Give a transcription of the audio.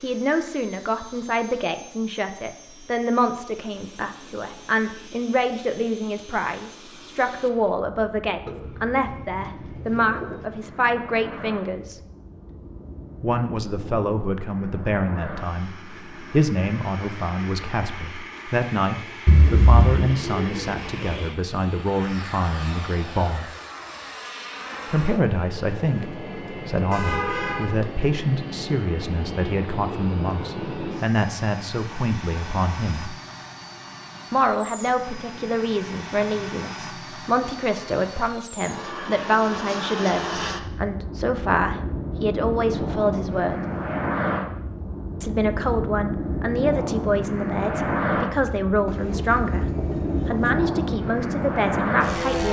He had no sooner got inside the gate and shut it, than the monster came up to it, and, enraged at losing his prize, struck the wall above the gate, and left there the mark of his 5 great fingers. One was the fellow who had come with the Baron that time. His name, Otto found, was Caspar. That night the father and son sat together beside the roaring fire in the great ball. "From paradise, I think," said Otto, with that patient seriousness that he had caught from the monks, and that sat so quaintly upon him. Morrel had no particular reason for uneasiness. Monte Cristo had promised him that Valentine should live, and so far he had always fulfilled his word. It had been a cold one, and the other 2 boys in the bed, because they were older and stronger, had managed to keep most of the bedding wrapped tightly